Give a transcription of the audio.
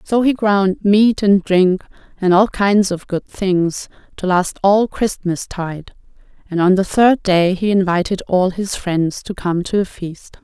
So he ground meat and drink and all kinds of good things to last all Christmastide. And on the third day he invited all his friends to come to the feast.